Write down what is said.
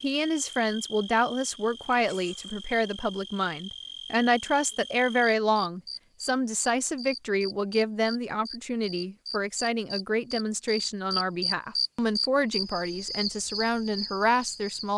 He and his friends will doubtless work quietly to prepare the public mind, and I trust that ere very long, some decisive victory will give them the opportunity for exciting a great demonstration on our behalf, and foraging parties, and to surround and harass their small